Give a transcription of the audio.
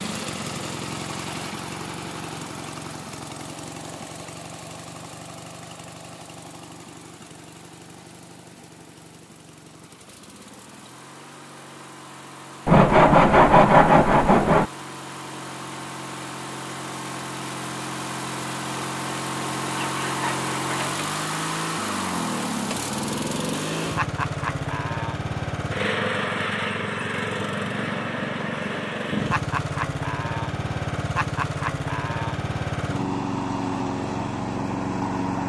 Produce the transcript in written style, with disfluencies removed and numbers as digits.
(no speech)